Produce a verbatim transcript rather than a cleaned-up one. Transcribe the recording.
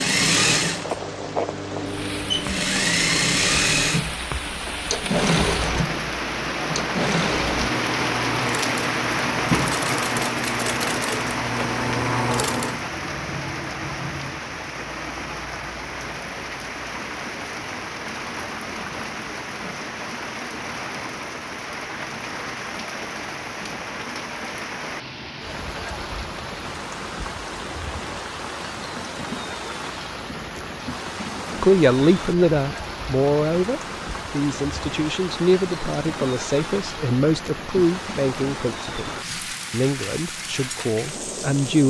You leap in the dark. Moreover, these institutions never departed from the safest and most approved banking principles. In England should call undue